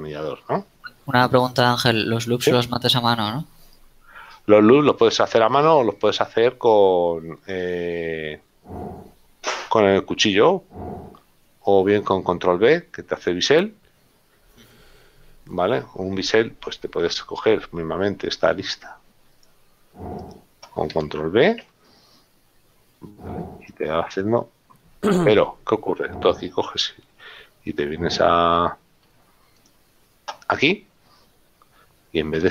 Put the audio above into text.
mediador, ¿no? Una pregunta, Ángel. Los loops los mates a mano, ¿no? Los loops los puedes hacer a mano o los puedes hacer con el cuchillo o bien con control B, que te hace bisel. ¿Vale? Un bisel, pues te puedes coger mismamente esta lista con control B, ¿vale? Y te va haciendo. Pero, ¿qué ocurre? Tú aquí coges y te vienes aquí y en vez de